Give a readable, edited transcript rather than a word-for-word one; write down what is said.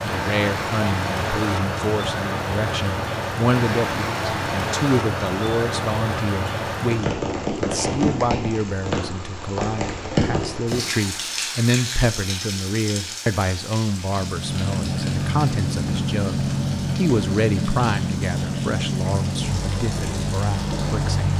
a rare, cunning, and opposing force in that direction. One of the deputies and two of the Dolores volunteers waited, concealed by beer barrels, until Calliope passed the retreat and then peppered him from the rear, by his own barbarous melodies and the contents of his jug. He was ready, primed to gather fresh laurels from the diffident brow of Quicksand.